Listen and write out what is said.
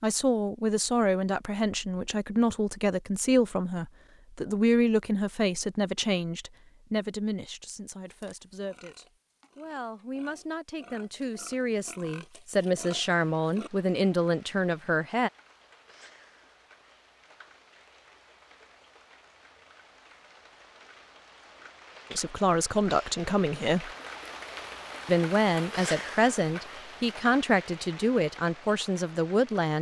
I saw, with a sorrow and apprehension which I could not altogether conceal from her, that the weary look in her face had never changed, never diminished since I had first observed it. "Well, we must not take them too seriously," said Mrs. Charmont, with an indolent turn of her head. Of Clara's conduct in coming here. Even when, as at present, he contracted to do it on portions of the woodland